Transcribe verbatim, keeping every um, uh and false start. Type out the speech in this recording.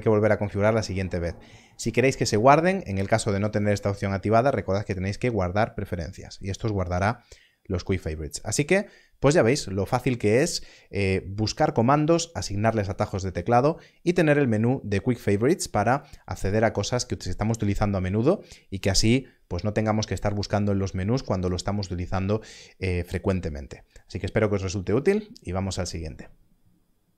que volver a configurar la siguiente vez. Si queréis que se guarden, en el caso de no tener esta opción activada, recordad que tenéis que guardar preferencias y esto os guardará los Quick Favorites. Así que, pues ya veis lo fácil que es eh, buscar comandos, asignarles atajos de teclado y tener el menú de Quick Favorites para acceder a cosas que estamos utilizando a menudo y que así pues no tengamos que estar buscando en los menús cuando lo estamos utilizando eh, frecuentemente. Así que espero que os resulte útil y vamos al siguiente.